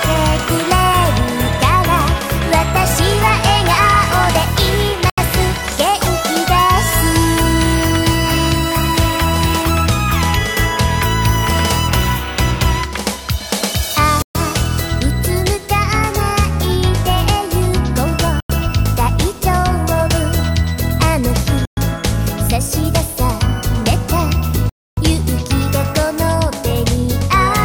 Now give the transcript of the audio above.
(no speech)